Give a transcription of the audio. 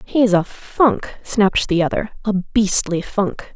"He's a funk," snapped the other. "A beastly funk."